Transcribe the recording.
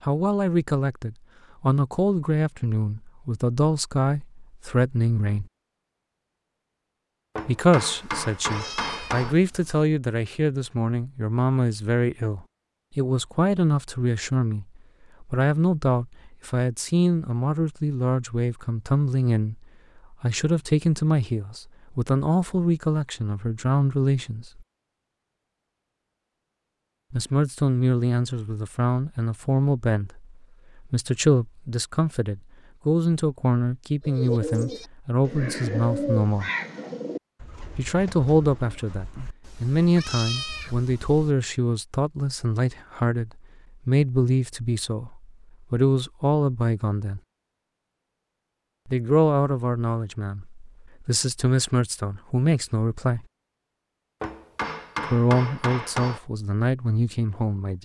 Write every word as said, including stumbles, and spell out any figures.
How well I recollected, on a cold grey afternoon, with a dull sky, threatening rain. "Because," said she, "I grieve to tell you that I hear this morning your mamma is very ill." It was quiet enough to reassure me, but I have no doubt if I had seen a moderately large wave come tumbling in, I should have taken to my heels, with an awful recollection of her drowned relations. Miss Murdstone merely answers with a frown and a formal bend. Mister Chillip, discomfited, goes into a corner, keeping me with him, and opens his mouth no more. He tried to hold up after that, and many a time, when they told her she was thoughtless and light-hearted, made believe to be so, but it was all a bygone then. "They grow out of our knowledge, ma'am." This is to Miss Murdstone, who makes no reply. "Her own old self was the night when you came home, my dear.